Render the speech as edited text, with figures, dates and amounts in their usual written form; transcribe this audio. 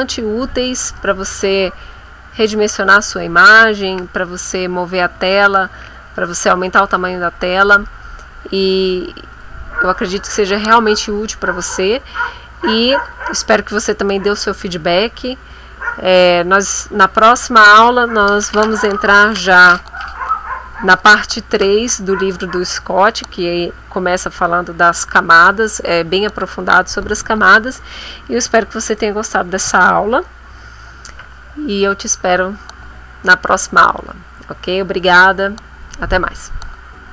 úteis para você redimensionar a sua imagem, para você mover a tela, para você aumentar o tamanho da tela, e eu acredito que seja realmente útil para você, e espero que você também dê o seu feedback. Na próxima aula nós vamos entrar já na parte 3 do livro do Scott, que começa falando das camadas, bem aprofundado sobre as camadas, e eu espero que você tenha gostado dessa aula, e eu te espero na próxima aula, ok? Obrigada, até mais.